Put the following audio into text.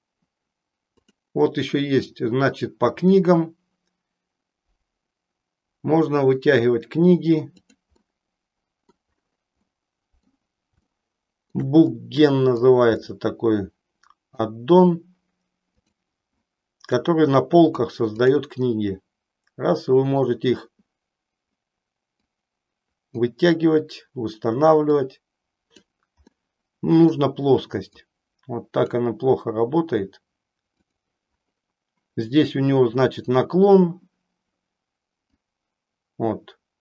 Вот еще есть, значит, по книгам. Можно вытягивать книги. Bookgen называется такой аддон, который на полках создает книги. Раз, и вы можете их вытягивать, устанавливать. Нужна плоскость. Вот так она плохо работает. Здесь у него, значит, наклон. Вот.